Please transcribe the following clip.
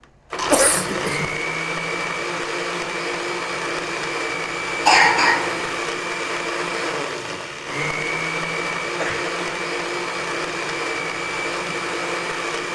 (no speech)